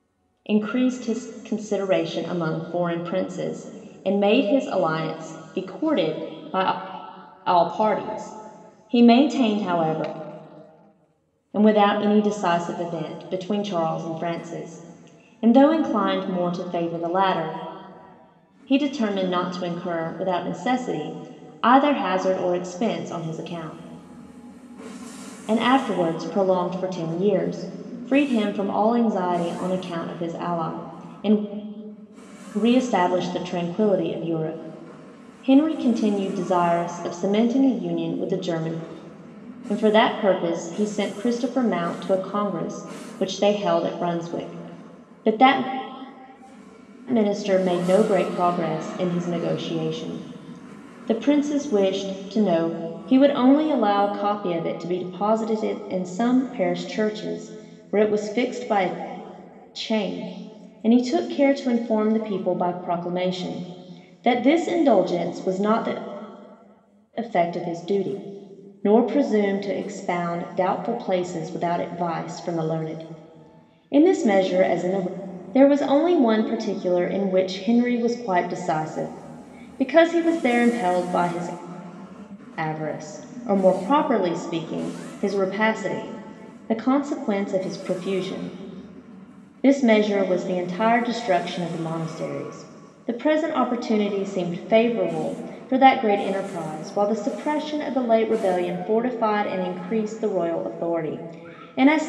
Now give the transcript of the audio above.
increased his consideration among foreign princes, and made his alliance be courted by all parties. He maintained, however, and without any decisive event, between Charles and Francis, and though inclined more to favor the latter, he determined not to incur, without necessity, either hazard or expense on his account, and afterwards prolonged for 10 years, freed him from all anxiety on account of his ally, and re-established the tranquility of Europe. Henry continued desirous of cementing a union with the German, and for that purpose he sent Christopher Mount to a congress which they held at Brunswick. But that minister made no great progress in his negotiation. The princes wished to know he would only allow a copy of it to be deposited in some parish churches, where it was fixed by a chain, and he took care to inform the people by proclamation that this indulgence was not the effect of his duty, nor presume to expound doubtful places without advice from the learned. In this measure, as in the there was only one particular in which Henry was quite decisive, because he was there impelled by his avarice, or more properly speaking, his rapacity, the consequence of his profusion. This measure was the entire destruction of the monasteries. The present opportunity seemed favorable for that great enterprise, while the suppression of the late rebellion fortified and increased the royal authority, and as